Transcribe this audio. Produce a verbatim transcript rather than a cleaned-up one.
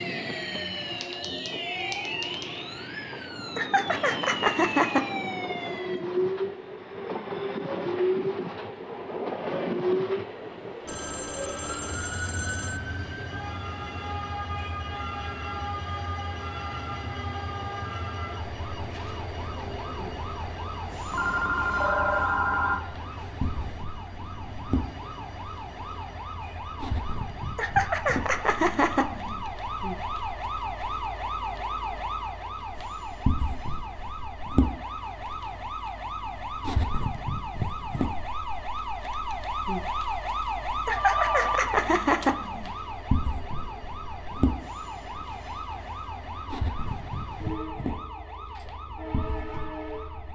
(no speech)